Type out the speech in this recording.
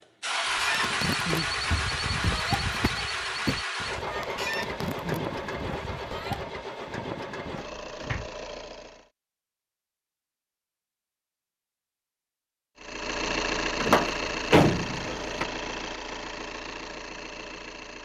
(no speech)